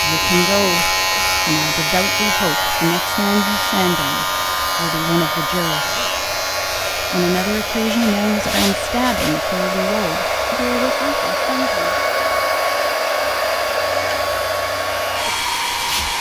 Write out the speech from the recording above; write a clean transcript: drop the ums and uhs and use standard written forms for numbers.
You can go, and I devoutly hope the next man you stand on will be one of the jurors. On another occasion, a man was found stabbed in the middle of the road. There was nothing.